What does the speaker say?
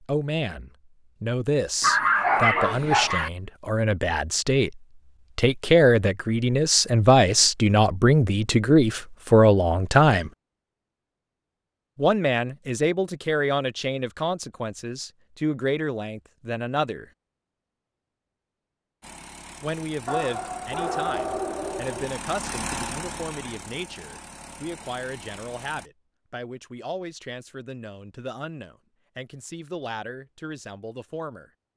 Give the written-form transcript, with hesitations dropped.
Oh man, know this, that the unrestrained are in a bad state. Take care that greediness and vice do not bring thee to grief for a long time. One man is able to carry on a chain of consequences to a greater length than another. When we have lived any time and have been accustomed to the uniformity of nature, we acquire a general habit, by which we always transfer the known to the unknown, and conceive the latter to resemble the former.